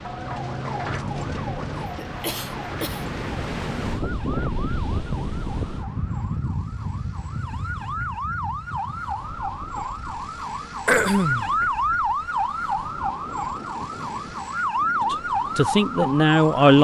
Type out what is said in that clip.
To think that now I